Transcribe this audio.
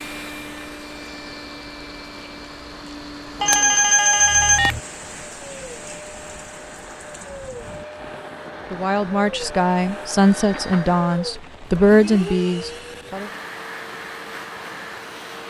The wild March sky, sunsets and dawns, the birds and bees,